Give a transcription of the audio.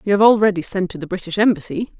You have already sent to the British Embassy.